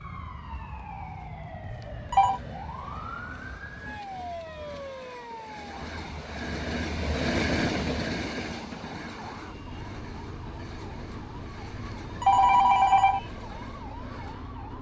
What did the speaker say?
(no speech)